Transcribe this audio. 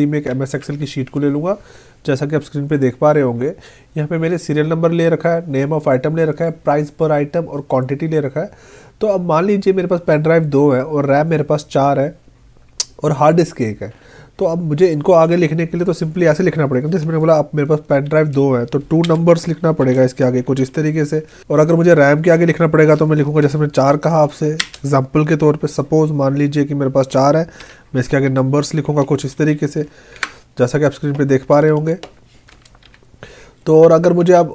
मैं एक MS Excel की शीट को ले लूँगा। जैसा कि आप स्क्रीन पे देख पा रहे होंगे, यहाँ पे मैंने सीरियल नंबर ले रखा है, नेम ऑफ आइटम ले रखा है, प्राइस पर आइटम और क्वांटिटी ले रखा है। तो अब मान लीजिए मेरे पास पेन ड्राइव 2 है और रैम मेरे पास 4 है और हार्ड डिस्क 1 है। तो अब मुझे इनको आगे लिखने के लिए तो सिंपली ऐसे लिखना पड़ेगा, जैसे मैंने बोला अब मेरे पास पेन ड्राइव 2 है तो 2 नंबर्स लिखना पड़ेगा इसके आगे कुछ इस तरीके से। और अगर मुझे रैम के आगे लिखना पड़ेगा तो मैं लिखूंगा, जैसे मैंने 4 कहा आपसे एग्जांपल के तौर पे, सपोज मान लीजिए कि मेरे पास 4 है, मैं इसके आगे नंबर्स लिखूंगा कुछ इस तरीके से, जैसा कि आप स्क्रीन पर देख पा रहे होंगे। तो और अगर मुझे अब